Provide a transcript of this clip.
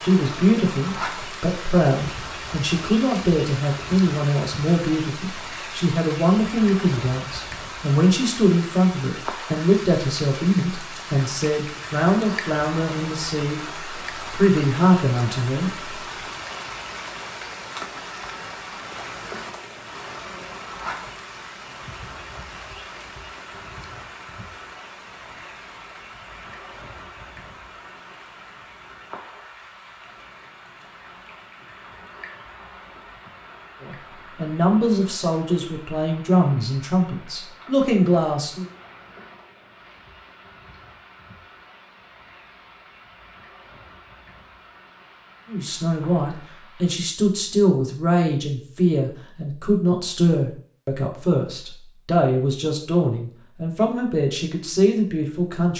She was beautiful, but proud, and she could not bear to have anyone else more beautiful. She had a wonderful looking-glass, and when she stood in front of it and looked at herself in it, and said, "Flounder, flounder in the sea, prithee hearken unto me," and numbers of soldiers were playing drums and trumpets. Looking-glass! Snow White, and she stood still with rage and fear, and could not stir. Woke up first. Day was just dawning, and from her bed she could see the beautiful country.